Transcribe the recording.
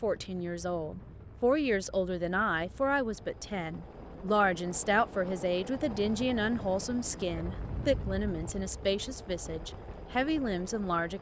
14 years old, 4 years older than I, for I was but 10. Large and stout for his age, with a dingy and unwholesome skin, thick lineaments in a spacious visage, heavy limbs and large